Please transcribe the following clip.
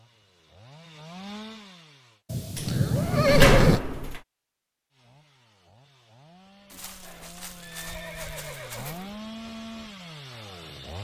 (no speech)